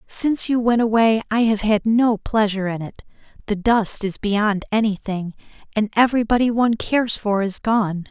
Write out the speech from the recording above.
Since you went away, I have had no pleasure in it. The dust is beyond anything, and everybody one cares for is gone.